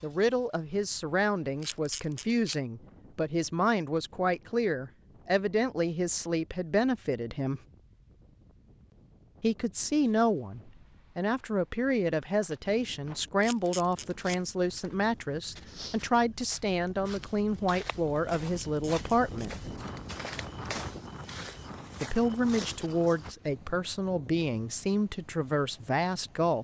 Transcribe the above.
The riddle of his surroundings was confusing, but his mind was quite clear. Evidently his sleep had benefited him. He could see no one, and after a period of hesitation scrambled off the translucent mattress and tried to stand on the clean white floor of his little apartment. The pilgrimage towards a personal being seemed to traverse vast gulfs.